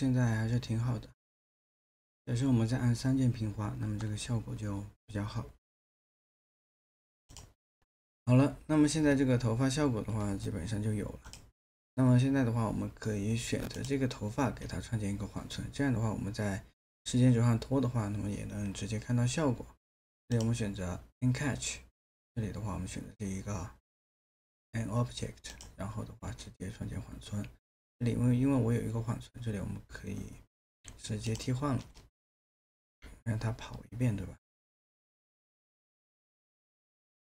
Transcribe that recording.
现在还是挺好的。但是我们再按3键平滑，那么这个效果就比较好。好了，那么现在这个头发效果的话，基本上就有了。那么现在的话，我们可以选择这个头发给它创建一个缓存，这样的话，我们在时间轴上拖的话，那么也能直接看到效果。这里我们选择 Encatch， 这里的话我们选择这一个 An Object， 然后的话直接创建缓存。这里因为我有一个缓存，这里我们可以直接替换了，让它跑一遍，对吧？